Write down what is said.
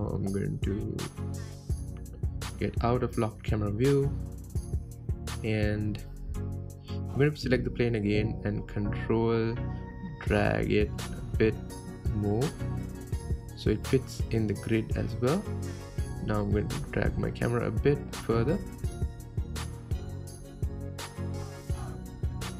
I'm going to get out of locked camera view, and I'm going to select the plane again and control drag it a bit more so it fits in the grid as well. Now I'm going to drag my camera a bit further,